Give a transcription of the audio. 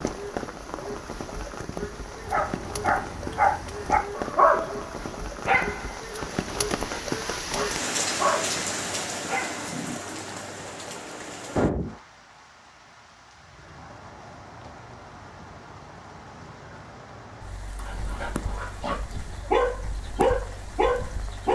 (no speech)